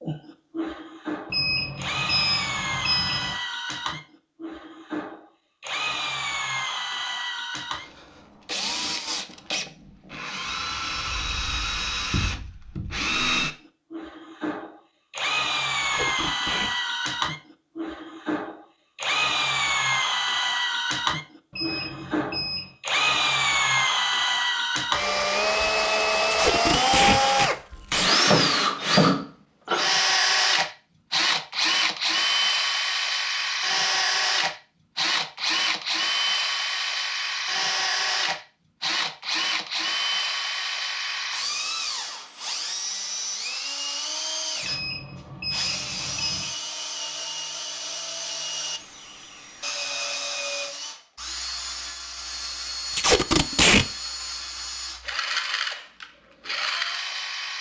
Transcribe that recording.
(no speech)